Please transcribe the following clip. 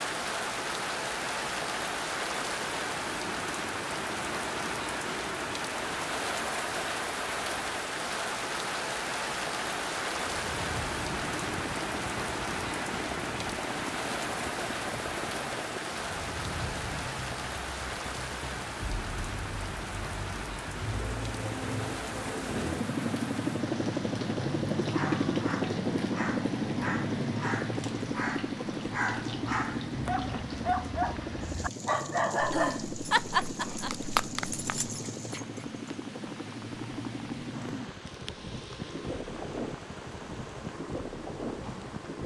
(no speech)